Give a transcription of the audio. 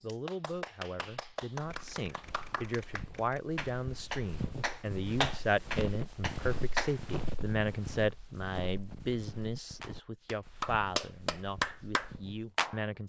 The little boat, however, did not sink. It drifted quietly down the stream, and the youth sat in it in perfect safety. The mannikin said, "My business is with your father, not with you." The mannikin